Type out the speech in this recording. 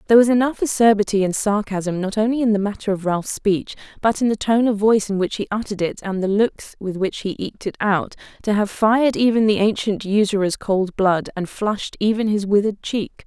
There was enough acerbity and sarcasm not only in the matter of Ralph's speech, but in the tone of voice in which he uttered it and the looks with which he eked it out, to have fired even the ancient usurer's cold blood and flushed even his withered cheek.